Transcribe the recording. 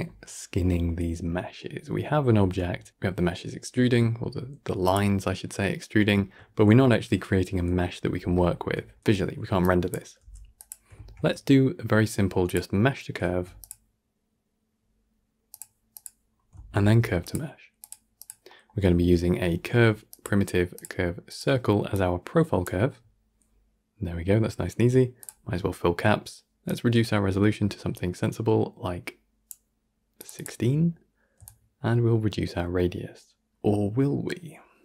skinning these meshes. We have an object, we have the meshes extruding, or the lines I should say extruding, but we're not actually creating a mesh that we can work with visually. We can't render this. Let's do a very simple just mesh to curve and then curve to mesh. We're going to be using a curve primitive curve circle as our profile curve. There we go, that's nice and easy. Might as well fill caps. Let's reduce our resolution to something sensible like 16, and we'll reduce our radius. Or will we?